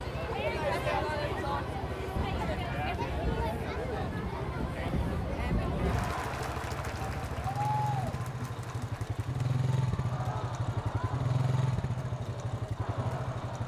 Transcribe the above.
(no speech)